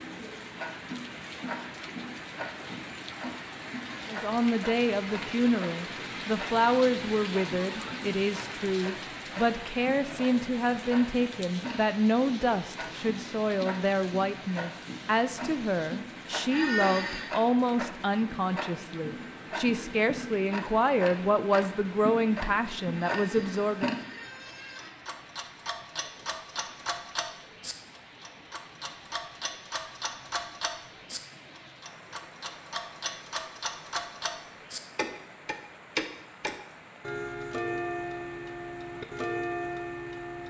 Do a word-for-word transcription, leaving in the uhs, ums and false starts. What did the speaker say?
As on the day of the funeral, the flowers were withered, it is true, but care seemed to have been taken that no dust should soil their whiteness. As to her, she loved almost unconsciously. She scarcely inquired what was the growing passion that was absorbing